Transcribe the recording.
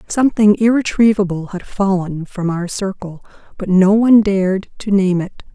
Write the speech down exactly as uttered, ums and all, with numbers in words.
Something irretrievable had fallen from our circle, but no one dared to name it.